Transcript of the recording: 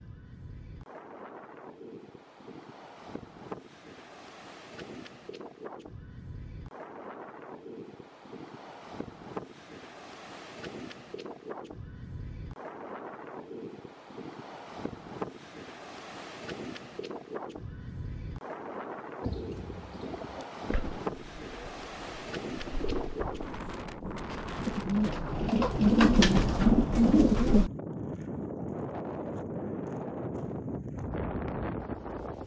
(no speech)